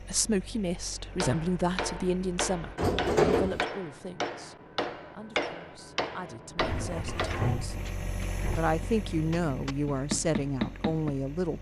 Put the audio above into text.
A smoky mist, resembling that of the Indian summer, enveloped all things, and of course added to my uncertainties. But I think you know you are setting out only a little